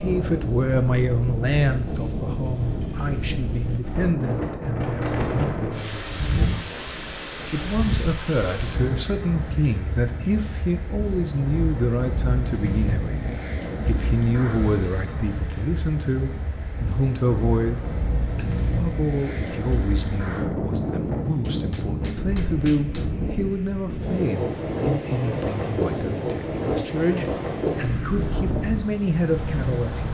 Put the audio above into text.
If it were my own land, thought Pahom, I should be independent and there would not be always. It once occurred to a certain king that if he always knew the right time to begin everything, if he knew who were the right people to listen to and whom to avoid, and above all, if he always knew what was the most important thing to do, he would never fail in anything he might undertake in his church, and could keep as many head of cattle as he